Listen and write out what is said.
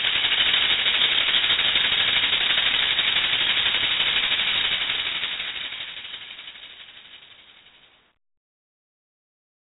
(no speech)